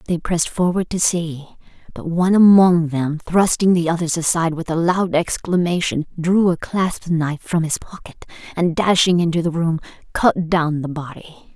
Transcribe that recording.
They pressed forward to see, but one among them, thrusting the others aside with a loud exclamation, drew a clasp knife from his pocket and, dashing into the room, cut down the body.